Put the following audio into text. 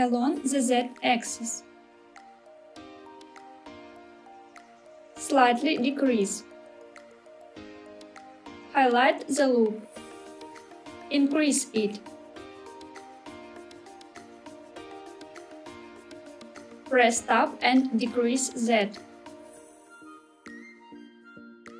along the z-axis. Slightly decrease. Highlight the loop. Increase it. Press Tab and decrease Z.